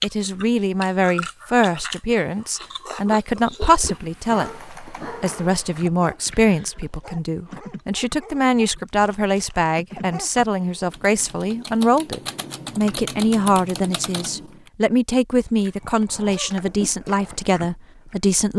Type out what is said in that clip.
It is really my very first appearance, and I could not possibly tell it, as the rest of you more experienced people can do. And she took the manuscript out of her lace bag, and settling herself gracefully, unrolled it. Make it any harder than it is. Let me take with me the consolation of a decent life together, a decent